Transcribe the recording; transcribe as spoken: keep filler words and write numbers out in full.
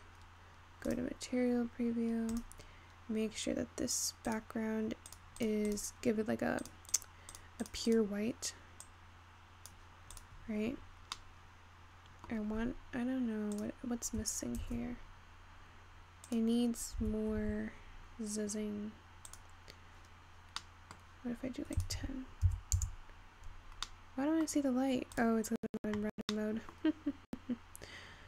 Go to material preview, make sure that this background is, give it like a, a pure white, right? I want, I don't know what what's missing here. It needs more zizzing. What if I do like ten? Why don't I see the light? Oh, it's because I'm not in render mode.